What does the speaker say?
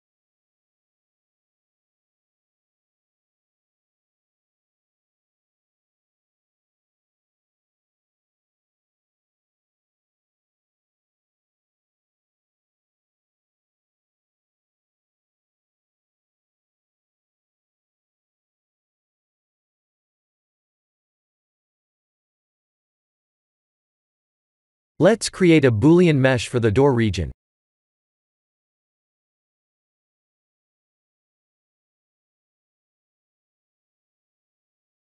Let's create a Boolean mesh for the door region.